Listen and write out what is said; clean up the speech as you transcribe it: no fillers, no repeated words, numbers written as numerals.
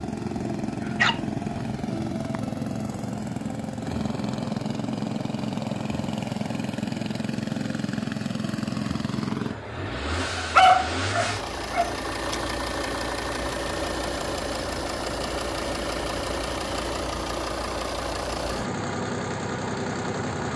(no speech)